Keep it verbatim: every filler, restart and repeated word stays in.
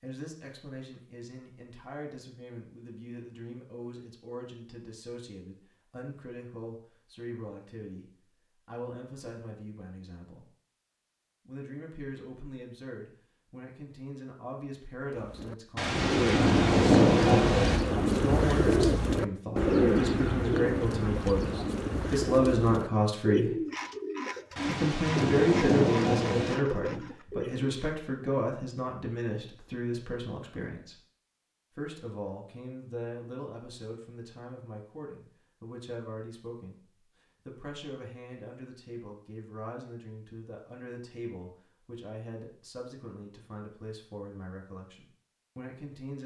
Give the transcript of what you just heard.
as this explanation is in entire disagreement with the view that the dream owes its origin to dissociated, uncritical cerebral activity. I will emphasize my view by an example. When the dream appears openly absurd, when it contains an obvious paradox in its content, dream thought, this becomes grateful to me for this. This love is not cost-free. He complained very bitterly as at a dinner party, but his respect for Goethe has not diminished through this personal experience. First of all came the little episode from the time of my courting, of which I have already spoken. The pressure of a hand under the table gave rise in the dream to the under the table, which I had subsequently to find a place for in my recollection. When it contains